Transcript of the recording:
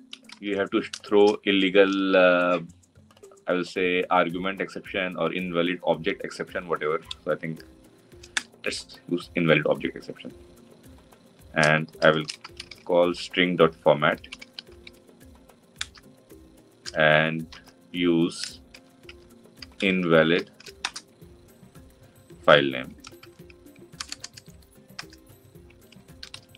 you have to throw illegal, I will say, argument exception or invalid object exception, whatever. So I think let's use invalid object exception. And I will call string.format and use invalid file name.